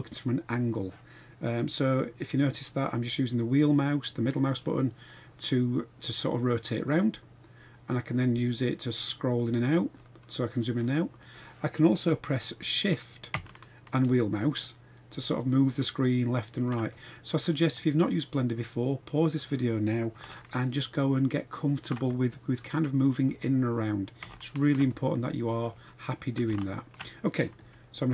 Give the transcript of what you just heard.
look from an angle. So if you notice that, I'm just using the wheel mouse, the middle mouse button, to sort of rotate around, and I can then use it to scroll in and out, so I can zoom in and out. I can also press Shift and wheel mouse to sort of move the screen left and right. So I suggest, if you've not used Blender before, pause this video now and just go and get comfortable with kind of moving in and around. It's really important that you are happy doing that. Okay,